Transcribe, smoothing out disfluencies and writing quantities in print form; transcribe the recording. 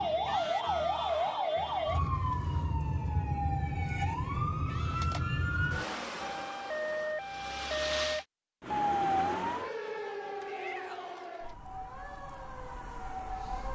(no speech)